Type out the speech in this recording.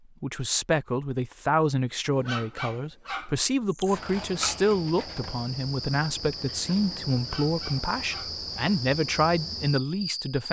which was speckled with 1,000 extraordinary colors, perceived the poor creature still looked upon him with an aspect that seemed to implore compassion, and never tried in the least to defend